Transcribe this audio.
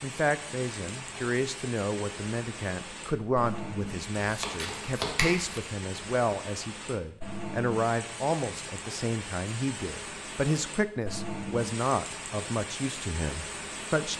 In fact, Phazon, curious to know what the mendicant could want with his master, kept pace with him as well as he could, and arrived almost at the same time he did. But his quickness was not of much use to him. Such